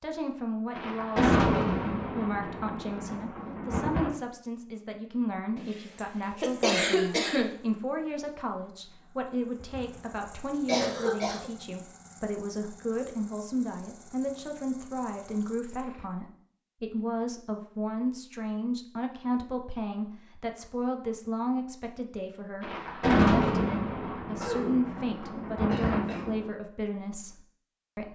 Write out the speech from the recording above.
Judging from what you all say, remarked Aunt Jamesina, the sum and substance is that you can learn, if you've got natural gun training, in 4 years at college, what it would take about 20 years of living to teach you. But it was a good and wholesome diet, and the children thrived and grew fat upon it. It was of one strange, unaccountable pang that spoiled this long-expected day for her, and left in it a certain faint but enduring flavor of bitterness.